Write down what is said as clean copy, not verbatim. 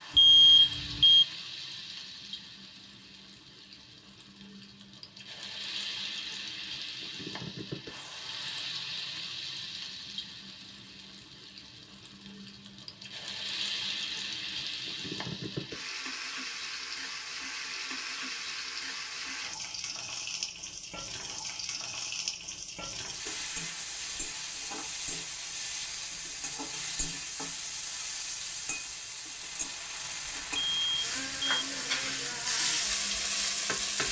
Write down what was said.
(no speech)